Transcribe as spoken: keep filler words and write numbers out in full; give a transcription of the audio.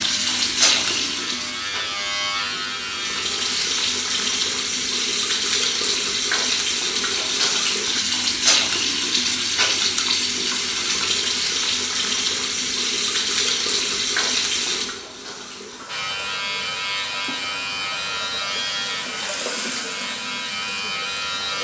(no speech)